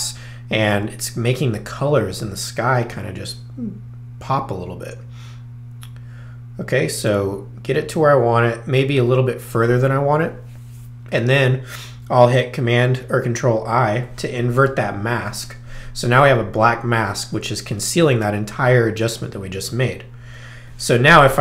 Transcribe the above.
and it's making the colors in the sky kind of just pop a little bit. Okay, so get it to where I want it, maybe a little bit further than I want it, and then I'll hit Command or Control I to invert that mask. So now we have a black mask which is concealing that entire adjustment that we just made. So now if